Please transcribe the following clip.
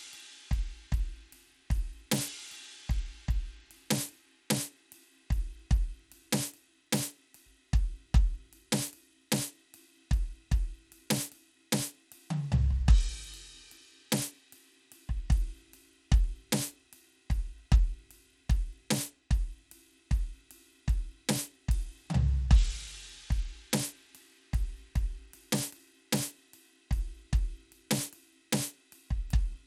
(no speech)